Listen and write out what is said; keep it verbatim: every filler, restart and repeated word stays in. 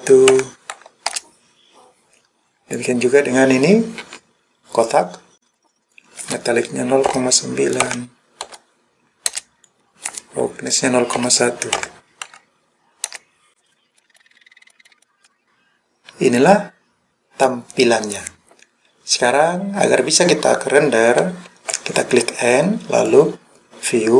Itu demikian juga dengan ini kotak, metaliknya nol koma sembilan, roughness-nya nol koma satu. Inilah tampilannya. Sekarang agar bisa kita render, kita klik N, lalu view,